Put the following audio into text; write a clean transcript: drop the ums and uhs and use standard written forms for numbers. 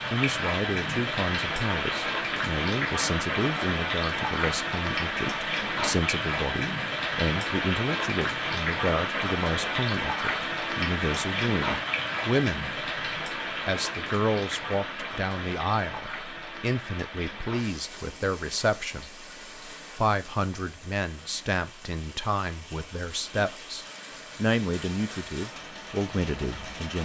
In this way, there are two kinds of powers, namely the sensitive in regard to the less common object, the sensible body, and the intellectual in regard to the most common object, universal being. Women, as the girls walked down the aisle, infinitely pleased with their reception. 500 men stamped in time with their steps, namely the nutritive, augmentative, and